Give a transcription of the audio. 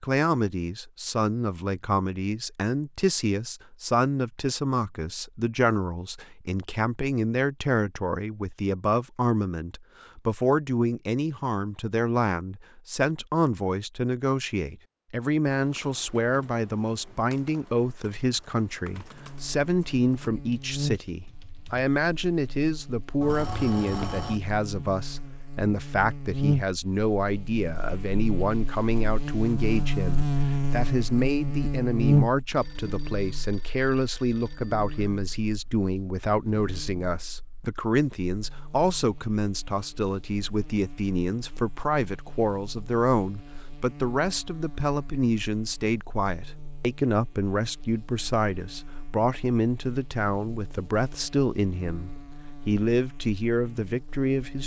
Cleomedes, son of Lycomedes, and Tisias, son of Tisimachus, the generals, encamping in their territory with the above armament, before doing any harm to their land, sent envoys to negotiate. Every man shall swear by the most binding oath of his country, 17 from each city. I imagine it is the poor opinion that he has of us, and the fact that he has no idea of any one coming out to engage him, that has made the enemy march up to the place and carelessly look about him as he is doing without noticing us. The Corinthians also commenced hostilities with the Athenians for private quarrels of their own, but the rest of the Peloponnesians stayed quiet, taken up and rescued Brasidas, brought him into the town with the breath still in him. He lived to hear of the victory of his